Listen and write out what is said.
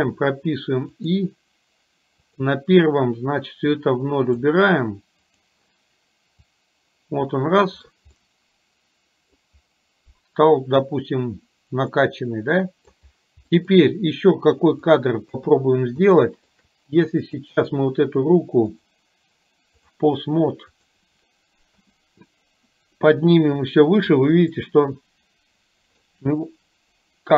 Прописываем и. На первом, значит, все это в 0 убираем. Вот он раз. Стал, допустим, накачанный, да? Теперь еще какой кадр попробуем сделать. Если сейчас мы вот эту руку в Pose Mode поднимем еще выше, вы видите, что